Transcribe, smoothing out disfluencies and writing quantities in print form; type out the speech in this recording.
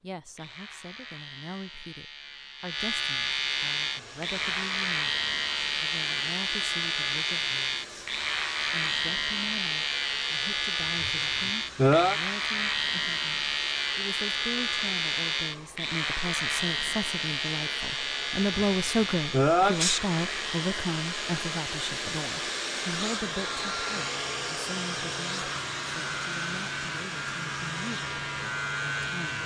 Yes, I have said it and I now repeat it. Our destinies are irrevocably united, as I will now pursue the ridge of words. In the depth of my life, I hope to die for the king, American, and heaven. It was those very terrible old days that made the present so excessively delightful, and the blow was so good, he rushed out, overcome, and forgot to shut the door. He held the book too tight, and so much was not, so that he would not be able to make the music.